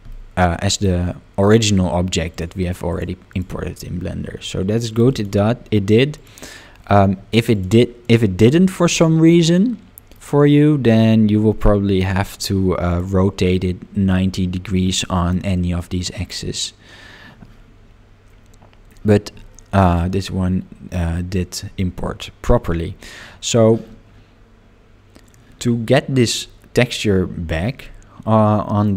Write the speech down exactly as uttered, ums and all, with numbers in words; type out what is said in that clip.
uh, as the original object that we have already imported in Blender. So that's good. It did. It did. Um, if it did, if it didn't for some reason for you, then you will probably have to uh, rotate it ninety degrees on any of these axes. But uh, this one uh, did import properly. So to get this texture back uh, on